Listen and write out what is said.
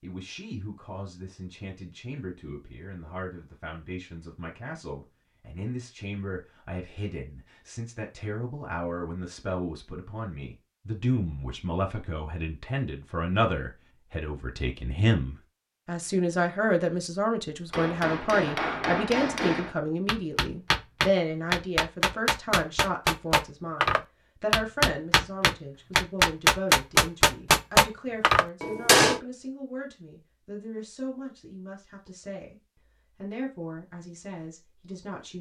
It was she who caused this enchanted chamber to appear in the heart of the foundations of my castle, and in this chamber I have hidden since that terrible hour when the spell was put upon me. The doom which Malefico had intended for another had overtaken him. As soon as I heard that Mrs. Armitage was going to have a party, I began to think of coming immediately. Then an idea for the first time shot through Florence's mind, that her friend, Mrs. Armitage, was a woman devoted to intrigue. I declare, Florence, you have not spoken a single word to me, though there is so much that you must have to say. And therefore, as he says, he does not choose